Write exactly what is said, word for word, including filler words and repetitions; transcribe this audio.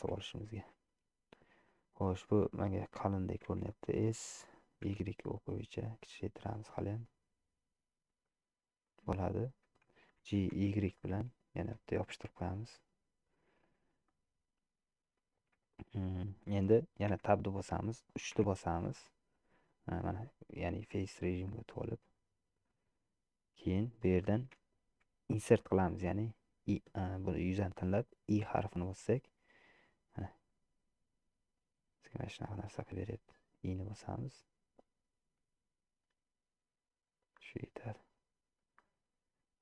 to'xtab olishimizga. Xo'sh, bu menga qalindek ko'rinyapti. S Y O bo'yicha kichiktiramiz hali ham. Bo'ladi. G Y bilan yana bitta yopishtirib qo'yamiz. Hmm, endi yana tabni bosamiz, uchni bosamiz. Mana, ya'ni face rejimga o'tib olib, keyin bu yerdan insert qilamiz, ya'ni i buni yuzdan tanlab i harfini bossak, mana bizga mana shunaqa narsa qilib beryapti. I ni bosamiz. Shu yetadi.